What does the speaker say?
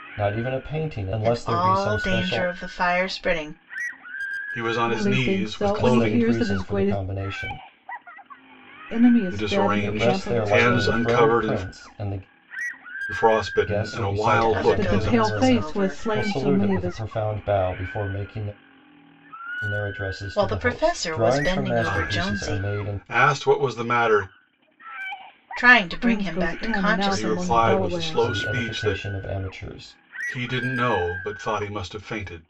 Not even a painting, unless there be some special... danger of the fire spreading. He was on his knees with clothing reason for the combination. The disarranged, hands uncovered, and the frostbitten, and a wild look in his pale face was slain so many of his profound bow before making their addresses. While the professor was bending over Jonesy, asked what was the matter, trying to bring him back to consciousness. He replied with a slow speech that he didn't know, but thought he must have fainted.